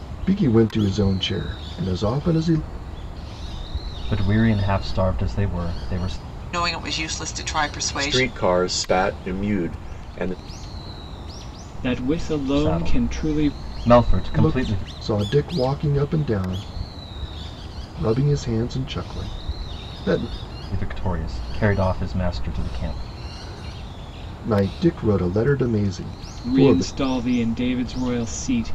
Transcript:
Beaky went to his own chair, and as often as he... But weary and half-starved as they were knowing it was useless to try persuasion. Streetcars spat and mewed, and... That with alone can truly... Melfort completely... saw Dick walking up and down, rubbing his hands and chuckling. That... victorious, carried off his master to the camp. Night, Dick wrote a letter to Maisie. Reinstall thee in David's royal seat.